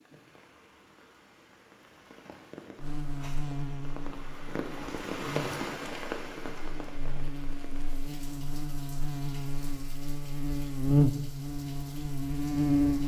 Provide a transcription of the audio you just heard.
(no speech)